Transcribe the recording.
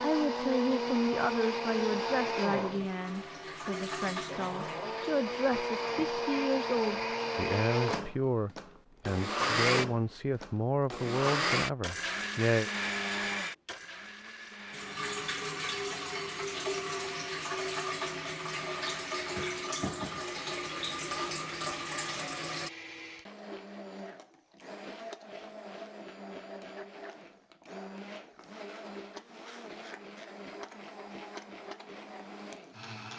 I will tell you from the others by your dress, Raggedy Ann, said the French doll. Your dress is 50 years old. The air is pure, and today one seeth more of the world than ever. Yea.